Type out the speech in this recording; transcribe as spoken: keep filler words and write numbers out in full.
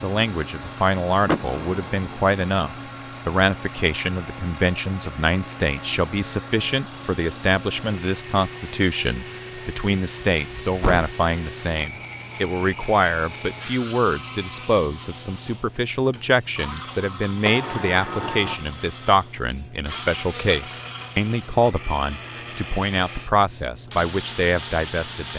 The language of the final article would have been quite enough. The ratification of the conventions of nine states shall be sufficient for the establishment of this Constitution between the states so ratifying the same. It will require but few words to dispose of some superficial objections that have been made to the application of this doctrine in a special case, mainly called upon to point out the process by which they have divested them.